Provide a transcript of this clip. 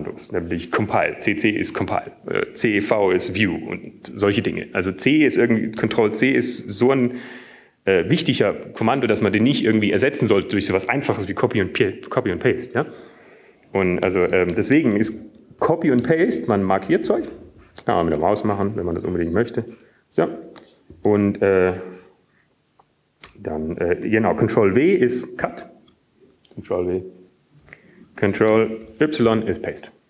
nämlich Compile. CC ist Compile, CEV ist View und solche Dinge. Also C ist irgendwie, Ctrl-C ist so ein wichtiger Kommando, dass man den nicht irgendwie ersetzen sollte durch so was Einfaches wie Copy und Paste. Ja? Und also deswegen ist Copy und Paste, man markiert Zeug, das kann man mit der Maus machen, wenn man das unbedingt möchte. So. Und dann, genau, Ctrl-W ist Cut, Ctrl-W, Ctrl-Y ist Paste.